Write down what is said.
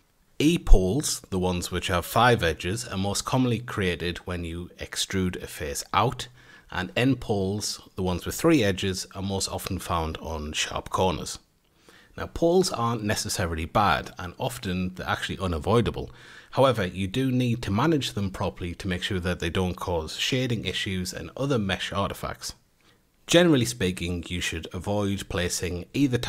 E-poles, the ones which have 5 edges, are most commonly created when you extrude a face out, and end poles, the ones with 3 edges, are most often found on sharp corners. Now, poles aren't necessarily bad, and often they're actually unavoidable. However, you do need to manage them properly to make sure that they don't cause shading issues and other mesh artifacts. Generally speaking, you should avoid placing either